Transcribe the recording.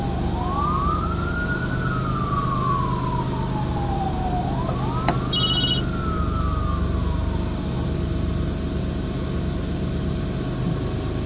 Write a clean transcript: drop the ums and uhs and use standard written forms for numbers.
(no speech)